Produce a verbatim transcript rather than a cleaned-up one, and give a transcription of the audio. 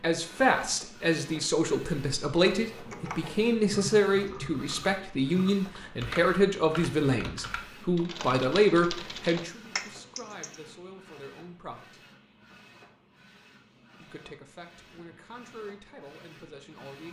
As fast as the social tempest ablated, it became necessary to respect the union and heritage of these villeins, who, by their labor, had truly prescribed the soil for their own profit. It could take effect when a contrary title and possession already